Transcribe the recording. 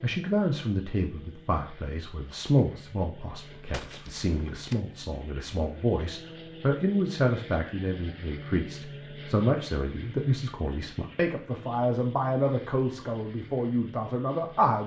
As she glanced from the table to the fireplace, where the smallest of all possible kettles was singing a small song in a small voice, her inward satisfaction evidently increased, so much so indeed that Mrs. Corney smiled. "Take up the fires and buy another coal scuttle before you dot another I.